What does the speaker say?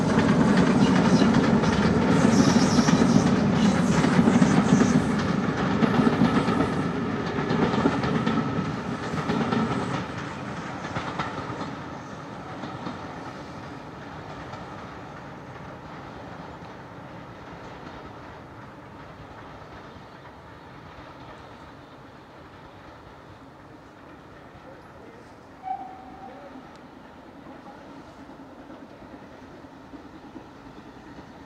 (no speech)